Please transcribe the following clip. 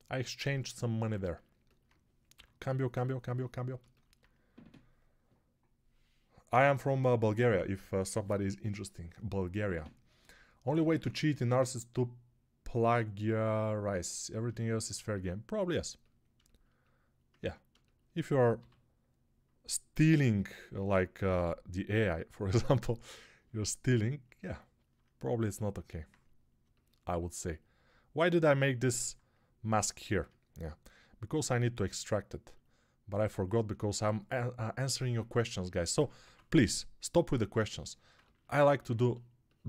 I exchanged some money there. Cambio. I am from Bulgaria, if somebody is interesting. Bulgaria. Only way to cheat in Ars is to plagiarize. Everything else is fair game. Probably yes. Yeah. If you are stealing, like the AI, for example, you're stealing, yeah, probably it's not okay, I would say. Why did I make this mask here? Yeah, because I need to extract it. But I forgot because I'm answering your questions, guys. So please, stop with the questions. I like to do